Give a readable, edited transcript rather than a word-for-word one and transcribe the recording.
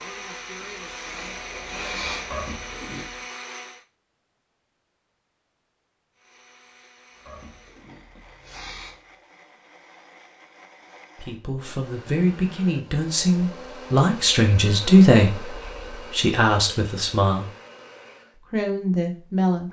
People from the very beginning don't seem like strangers, do they? She asked with a smile. Crooned the melon